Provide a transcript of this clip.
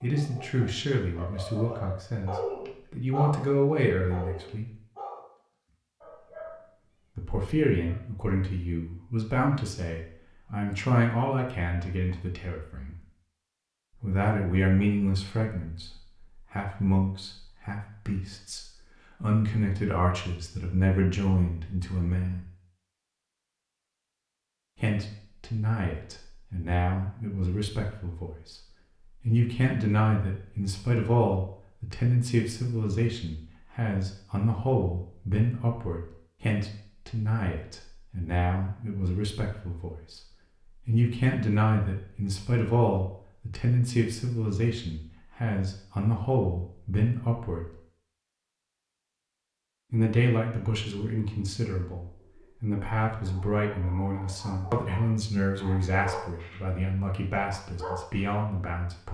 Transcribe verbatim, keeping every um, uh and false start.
It isn't true, surely, what Mister Wilcox says, that you want to go away early next week. The Porphyrion, according to you, was bound to say, I am trying all I can to get into the Terraframe. Without it we are meaningless fragments, half monks, half beasts, unconnected arches that have never joined into a man. Can't deny it, and now it was a respectful voice. And you can't deny that, in spite of all, the tendency of civilization has, on the whole, been upward. Can't deny it, and now it was a respectful voice. And you can't deny that, in spite of all, the tendency of civilization has, on the whole, been upward. In the daylight the bushes were inconsiderable, and the path was bright in the morning sun. Helen's nerves were exasperated by the unlucky bass business beyond the bounds of